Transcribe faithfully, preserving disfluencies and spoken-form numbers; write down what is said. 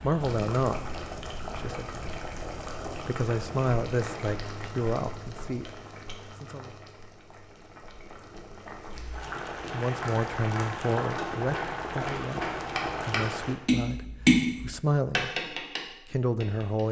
Marvel thou not, she said to me, because I smile at this thy puerile conceit, since on the once more turning me forward, erect and erect, as my sweet bride, who smiling, kindled in her whole